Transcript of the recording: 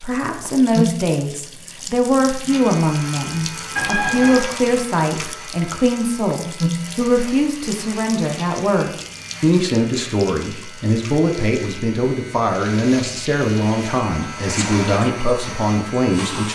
Perhaps in those days there were a few among men, a few of clear sight and clean souls, who refused to surrender that word. He sent a story, and his bullet pate was bent over the fire an unnecessarily long time as he blew valiant puffs upon the flames which